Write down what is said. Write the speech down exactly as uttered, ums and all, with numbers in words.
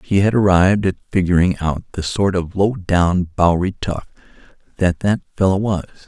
He had arrived at figuring out the sort of low-down Bowery tough that that fellow was.